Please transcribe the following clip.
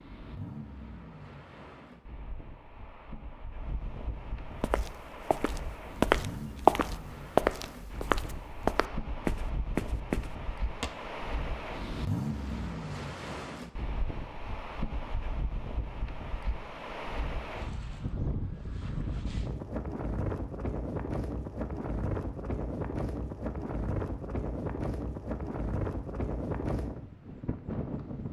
(no speech)